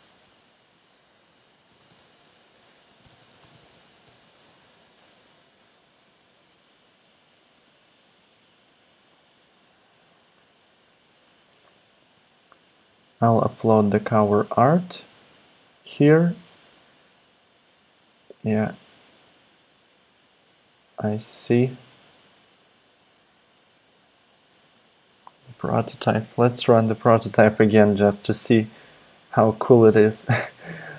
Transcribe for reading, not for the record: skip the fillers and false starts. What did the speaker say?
I'll upload the cover art here. Yeah, I see the prototype. Let's run the prototype again just to see how cool it is.